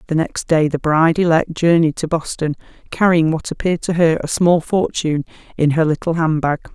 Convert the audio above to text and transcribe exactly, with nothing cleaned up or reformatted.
The next day the bride-elect journeyed to Boston, carrying what appeared to her a small fortune in her little handbag.